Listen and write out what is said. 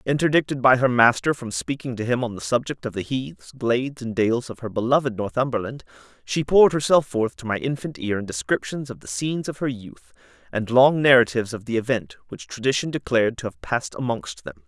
Interdicted by her master from speaking to him on the subject of the heaths, glades, and dales of her beloved Northumberland, she poured herself forth to my infant ear in descriptions of the scenes of her youth, and long narratives of the event which tradition declared to have passed amongst them.